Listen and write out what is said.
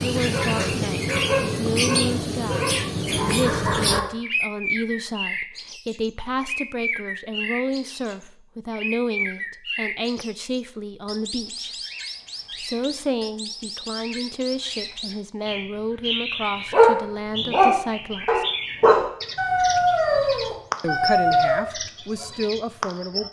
It was dark night, with no moon sky, mist lay deep on either side. Yet they passed the breakers and rolling surf without knowing it, and anchored safely on the beach. So saying, he climbed into his ship, and his men rowed him across to the land of the Cyclops. Though cut in half, was still a formidable